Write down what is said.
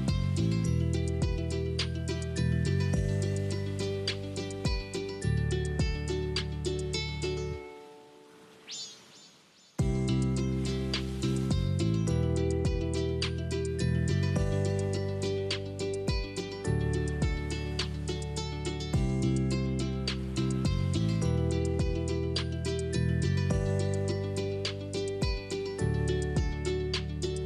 (no speech)